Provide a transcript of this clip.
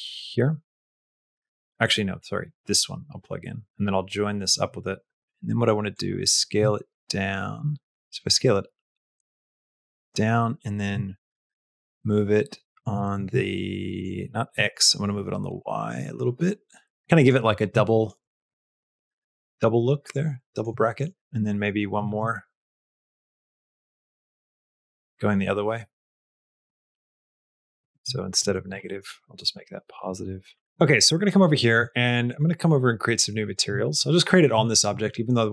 here. Actually, no, sorry, this one I'll plug in, and then I'll join this up with it. And then what I want to do is scale it down. So if I scale it down and then move it on the, not X, I'm going to move it on the Y a little bit. Kind of give it like a double look there, double bracket, and then maybe one more going the other way. So instead of negative, I'll just make that positive. Okay, so we're going to come over here and I'm going to come over and create some new materials. I'll just create it on this object, even though